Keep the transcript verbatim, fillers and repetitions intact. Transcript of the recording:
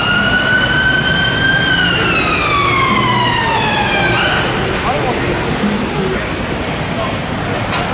(no speech)